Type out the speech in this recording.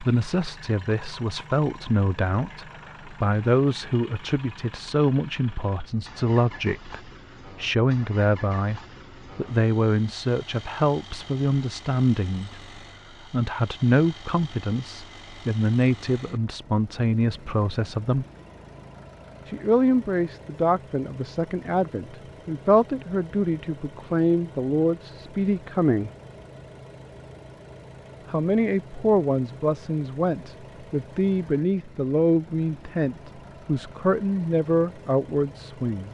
The necessity of this was felt, no doubt, by those who attributed so much importance to logic, showing thereby that they were in search of helps for the understanding, and had no confidence in the native and spontaneous process of them. She early embraced the doctrine of the Second Advent, and felt it her duty to proclaim the Lord's speedy coming. How many a poor one's blessings went with thee beneath the low green tent, whose curtain never outward swings.